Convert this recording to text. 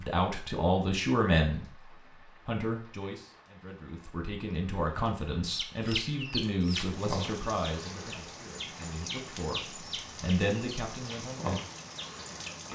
out to all the sure men. Hunter, Joyce, and Redruth were taken into our confidence, and received the news with less surprise and a better spirit than we had looked for, and then the captain went on deck.